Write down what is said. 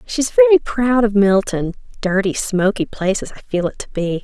She's very proud of Milton. Dirty, smoky place as I feel it to be.